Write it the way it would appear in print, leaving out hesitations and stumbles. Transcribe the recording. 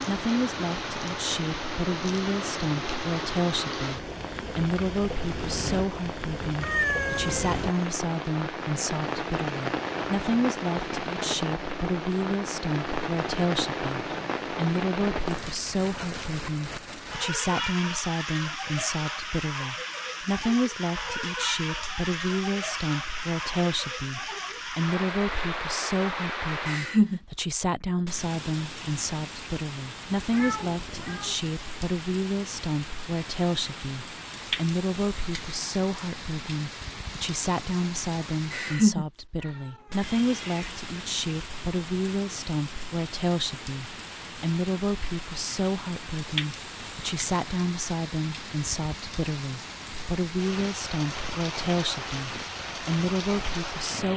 Nothing was left to each sheep but a wee little stump where a tail should be, and little Bo Peep was so heartbroken that she sat down beside them and sobbed bitterly. Nothing was left to each sheep but a wee little stump where a tail should be, and little Bo Peep was so heartbroken that she sat down beside them and sobbed bitterly. Nothing was left to each sheep but a wee little stump where a tail should be, and little Bo Peep was so heartbroken that she sat down beside them and sobbed bitterly. Nothing was left to each sheep but a wee little stump where a tail should be, and little Bo Peep was so heartbroken that she sat down beside them and sobbed bitterly. Nothing was left to each sheep but a wee little stump where a tail should be, and little Bo Peep was so heartbroken that she sat down beside them and sobbed bitterly. But a wee little stump where a tail should be, and little Bo Peep was so